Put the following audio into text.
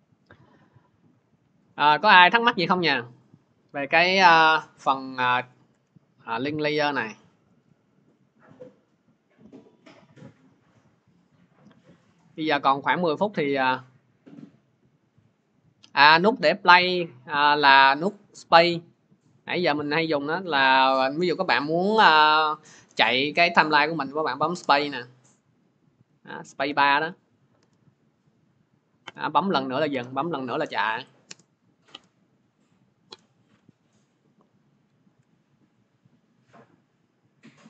Có ai thắc mắc gì không nhỉ về cái phần link layer này? Bây giờ còn khoảng 10 phút thì nút để play là nút space. Nãy giờ mình hay dùng đó là ví dụ các bạn muốn chạy cái timeline của mình, các bạn bấm space nè, space bar đó. Bấm lần nữa là dừng, bấm lần nữa là chạy.